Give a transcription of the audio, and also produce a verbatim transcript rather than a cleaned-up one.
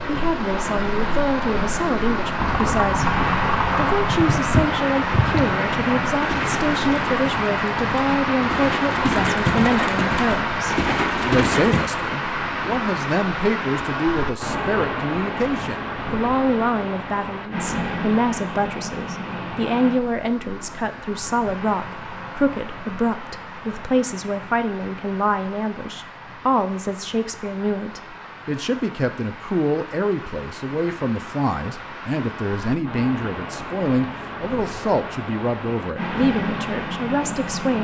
He had no cellular authority of a solid Englishman, besides the virtues essential and peculiar to the exalted station of British worthy to bar the unfortunate possessor from entering the Purse. But say, mister, what has them papers to do with a spirit communication? The long line of battlements, the massive buttresses, the angular entrance cut through solid rock, crooked, abrupt, with places where fighting men can lie in ambush, all is as Shakespeare knew it. It should be kept in a cool, airy place, away from the flies, and if there is any danger of its spoiling, a little salt should be rubbed over it. Leaving the church, a rustic swain